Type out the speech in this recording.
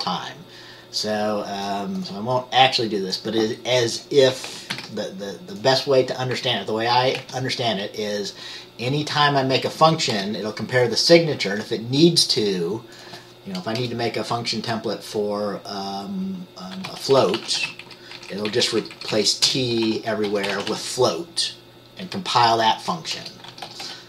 time. So, so I won't actually do this, but it, as if the best way to understand it, the way I understand it, is anytime I make a function, it'll compare the signature, and if it needs to, you know, if I need to make a function template for a float, it'll just replace t everywhere with float and compile that function.